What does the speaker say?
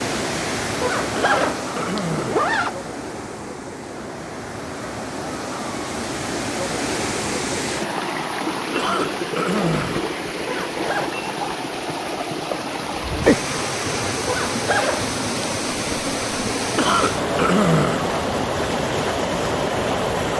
(no speech)